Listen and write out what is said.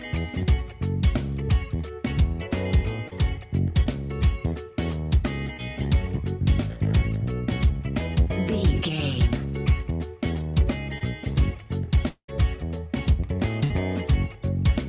(no speech)